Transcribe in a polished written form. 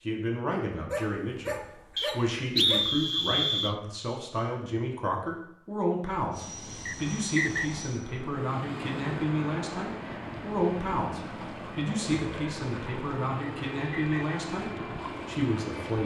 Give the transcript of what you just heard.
He had been right about Jerry Mitchell. Was she to be proved right about the self-styled Jimmy Crocker? We're old pals. Did you see the piece in the paper about him kidnapping me last time? We're old pals. Did you see the piece in the paper about him kidnapping me last time? She was the flame.